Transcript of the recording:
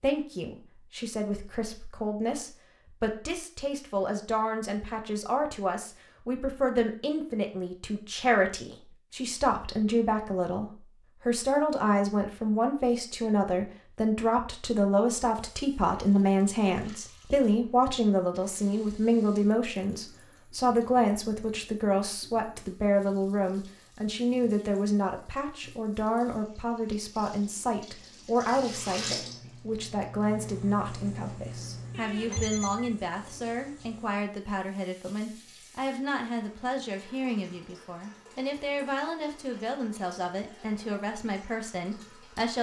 "Thank you," she said with crisp coldness, "but distasteful as darns and patches are to us, we prefer them infinitely to charity." She stopped and drew back a little. Her startled eyes went from one face to another, then dropped to the Lowestoft teapot in the man's hands. Billy, watching the little scene with mingled emotions, saw the glance with which the girl swept the bare little room, and she knew that there was not a patch or darn or poverty spot in sight or out of sight which that glance did not encompass. "Have you been long in Bath, sir?" inquired the powder-headed footman. "I have not had the pleasure of hearing of you before, and if they are vile enough to avail themselves of it, and to arrest my person, I shall